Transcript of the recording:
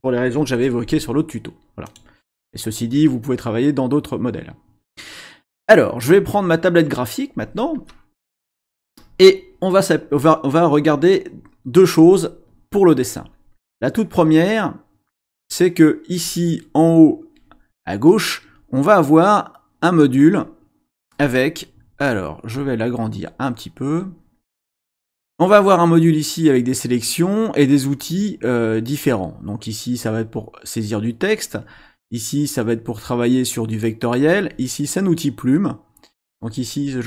pour les raisons que j'avais évoquées sur l'autre tuto. Voilà. Et ceci dit, vous pouvez travailler dans d'autres modèles. Alors, je vais prendre ma tablette graphique maintenant, et on va regarder deux choses pour le dessin. La toute première, c'est que ici, en haut, à gauche, on va avoir un module avec, alors, je vais l'agrandir un petit peu. On va avoir un module ici avec des sélections et des outils différents. Donc ici, ça va être pour saisir du texte. Ici, ça va être pour travailler sur du vectoriel. Ici, c'est un outil plume. Donc ici,